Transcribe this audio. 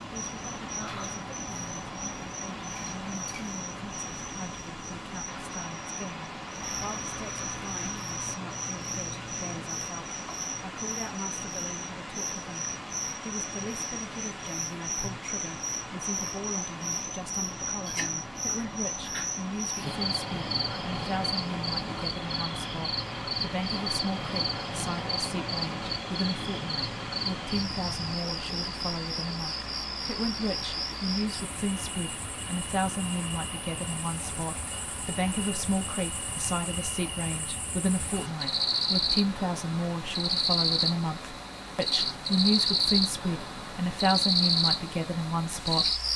He was the least bit ahead of Jim when I pulled trigger and sent a ball into him just under the collarbone. It went rich, the news was then spread, and 1,000 men might be gathered in one spot. The bank of a small creek beside a steep range, within a fortnight, with 10,000 more sure to follow within a month. It went rich, the news would soon spread, and 1,000 men might be gathered in one spot. The bank of a small creek beside a steep range, within a fortnight, with 10,000 more sure to follow within a month. Rich, the news would soon spread, and 1,000 men might be gathered in one spot.